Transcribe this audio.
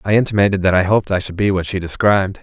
I intimated that I hoped I should be what she described.